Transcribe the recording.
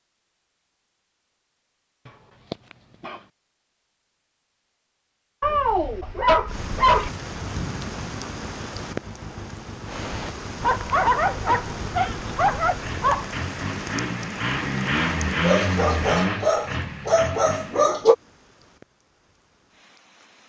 (no speech)